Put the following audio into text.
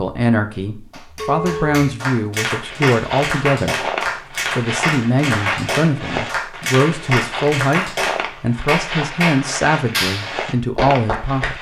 anarchy, Father Brown's view was obscured altogether, for the city magnate in front of him rose to his full height and thrust his hands savagely into all his pockets.